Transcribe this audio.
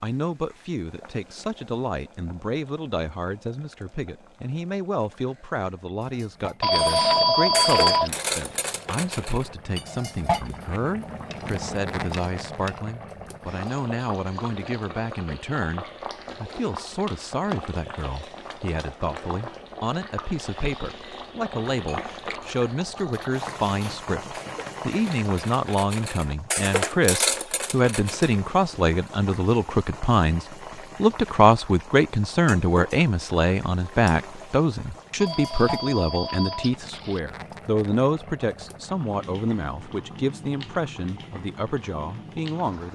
I know but few that take such a delight in the brave little diehards as Mr. Piggott, and he may well feel proud of the lot he has got together at great trouble and expense. I'm supposed to take something from her? Chris said with his eyes sparkling. But I know now what I'm going to give her back in return. I feel sort of sorry for that girl, he added thoughtfully. On it, a piece of paper, like a label, showed Mr. Wicker's fine script. The evening was not long in coming, and Chris, who had been sitting cross-legged under the little crooked pines, looked across with great concern to where Amos lay on his back, dozing. Should be perfectly level and the teeth square, though the nose projects somewhat over the mouth, which gives the impression of the upper jaw being longer